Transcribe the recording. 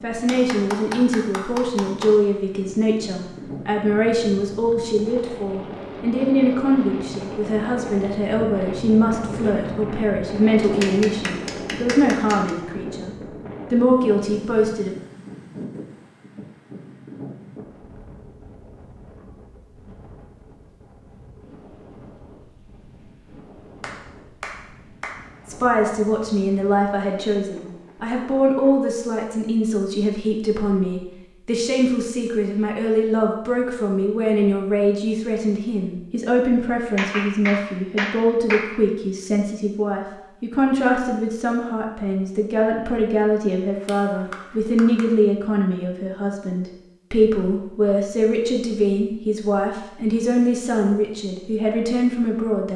Fascination was an integral portion of Julia Vickers' nature. Admiration was all she lived for, and even in a convict ship, with her husband at her elbow, she must flirt or perish of mental inanition. There was no harm in the creature. The more guilty boasted of aspires to watch me in the life I had chosen. I have borne all the slights and insults you have heaped upon me. The shameful secret of my early love broke from me when, in your rage, you threatened him. His open preference for his nephew had galled to the quick his sensitive wife. You contrasted with some heart pains the gallant prodigality of her father with the niggardly economy of her husband. People were Sir Richard Devine, his wife, and his only son Richard, who had returned from abroad